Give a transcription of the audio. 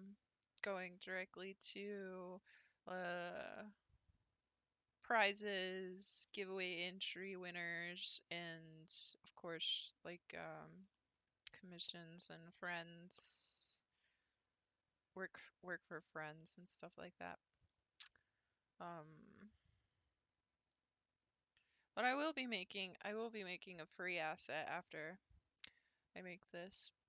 going directly to prizes, giveaway entry winners, and of course, like commissions and friends, work for friends and stuff like that. But I will be making a free asset after I make this,